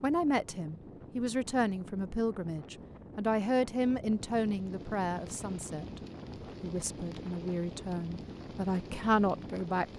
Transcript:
When I met him, he was returning from a pilgrimage, and I heard him intoning the prayer of sunset. He whispered in a weary tone that I cannot go back